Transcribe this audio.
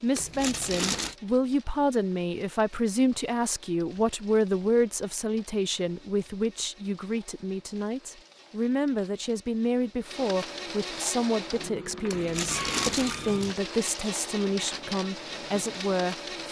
Miss Benson, will you pardon me if I presume to ask you what were the words of salutation with which you greeted me tonight? Remember that she has been married before with somewhat bitter experience. I think that this testimony should come, as it were,